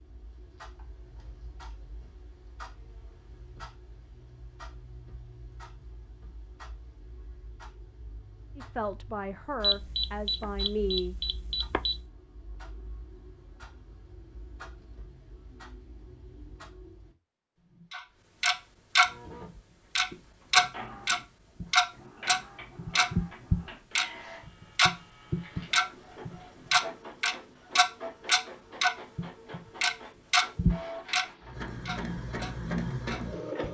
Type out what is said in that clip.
Felt by her as by me.